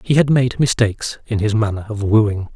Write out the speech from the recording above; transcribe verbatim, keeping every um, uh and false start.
He had made mistakes in his manner of wooing.